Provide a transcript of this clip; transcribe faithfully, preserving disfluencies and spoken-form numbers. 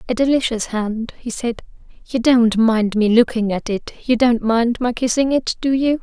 A delicious hand, he said. You don't mind me looking at it. You don't mind my kissing it, do you?